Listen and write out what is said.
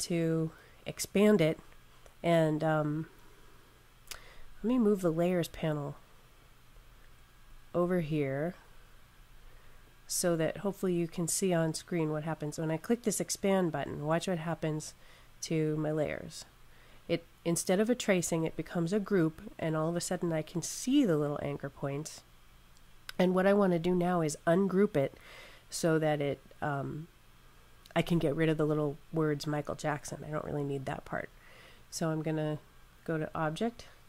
to expand it. And let me move the layers panel over here so that hopefully you can see on screen what happens when I click this expand button. Watch what happens to my layers. It, instead of a tracing, it becomes a group, and all of a sudden I can see the little anchor points. And what I want to do now is ungroup it so that it I can get rid of the little words Michael Jackson. I don't really need that part. So I'm going to go to Object,